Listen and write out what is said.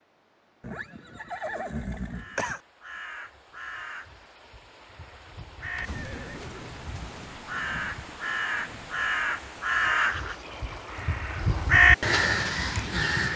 (no speech)